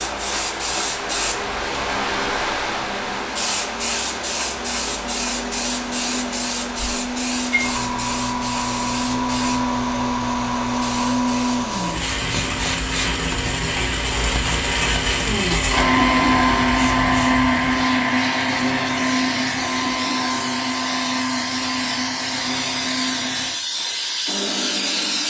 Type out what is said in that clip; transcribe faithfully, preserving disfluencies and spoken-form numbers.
(no speech)